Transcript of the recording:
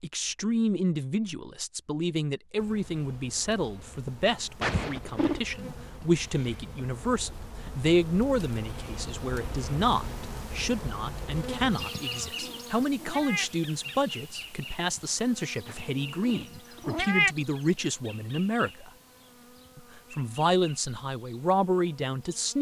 extreme individualists believing that everything would be settled for the best by free competition wish to make it universal. They ignore the many cases where it does not, should not, and cannot exist. How many college students' budgets could pass the censorship of Hetty Green, reputed to be the richest woman in America? From violence and highway robbery down to